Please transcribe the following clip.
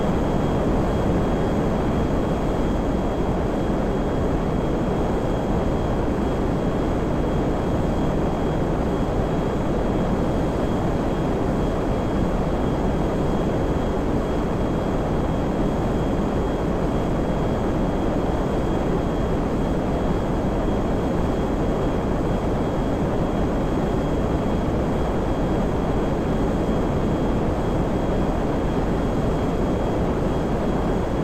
(no speech)